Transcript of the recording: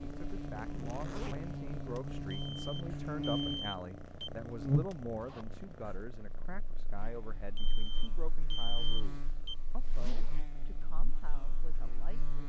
took us back along Plantain Grove Street and suddenly turned up an alley that was little more than 2 gutters and a crack of sky overhead between 2 broken tile roofs. Also, to compound with a light